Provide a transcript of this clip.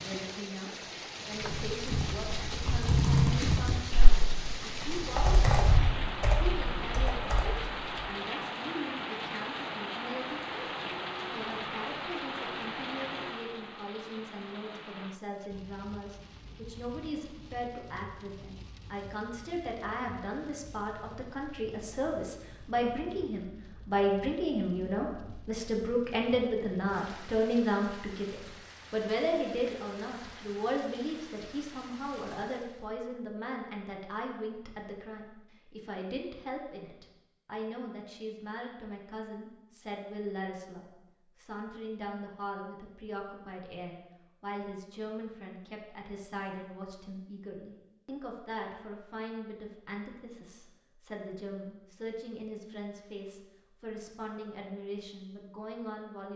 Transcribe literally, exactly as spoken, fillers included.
When it's enough, when the pace is what becomes finally faster, a few balls drop, a few carry a ball, and that moment becomes a continuity character. So when characters also continue to create embellishments and notes for themselves in dramas which nobody is prepared to act with them, I consider that I have done this part of the country a service by bringing him, by bringing him, you know. mister Brooke ended with a nod, turning round to give it. But whether he did or not, the world believes that he somehow or other poisoned the man and that I winked at the crime. If I didn't help in it, I know that she is married to my cousin, said Will Ladislaw, sauntering down the hall with a preoccupied air, while his German friend kept at his side and watched him eagerly. Think of that for a fine bit of antithesis, said the German, searching in his friend's face for responding admiration, but going on volubly.